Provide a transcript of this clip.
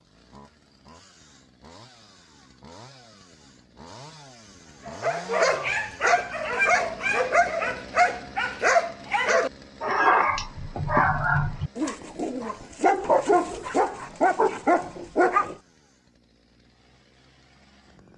(no speech)